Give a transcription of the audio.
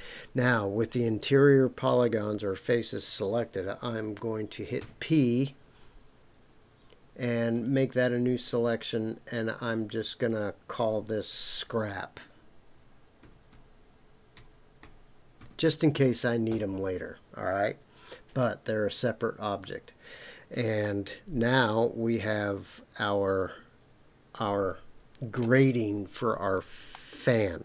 Now, with the interior polygons or faces selected, I'm going to hit P and make that a new selection, and I'm just going to call this scrap, just in case I need them later. All right, but they're a separate object. And now we have our grading for our fan.